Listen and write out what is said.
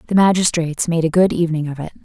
The magistrates made a good evening of it.